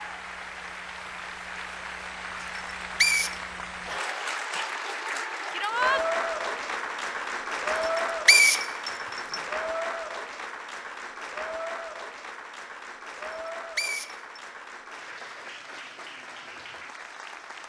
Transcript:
(no speech)